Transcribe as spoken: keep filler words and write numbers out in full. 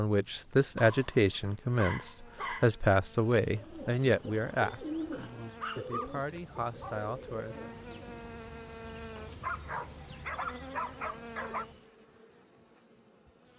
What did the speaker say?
on which this agitation commenced has passed away, and yet we are asked, if a party hostile to our